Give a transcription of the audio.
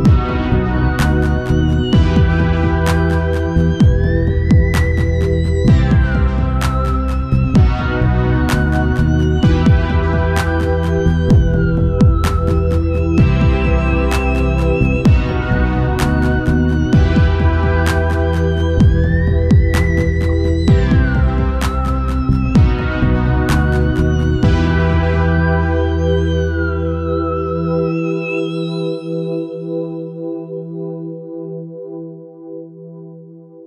(no speech)